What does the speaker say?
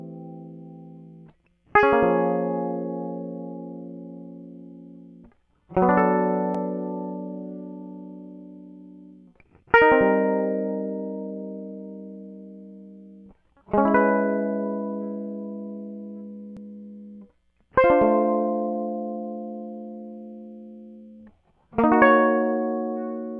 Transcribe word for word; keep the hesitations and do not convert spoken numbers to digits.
(no speech)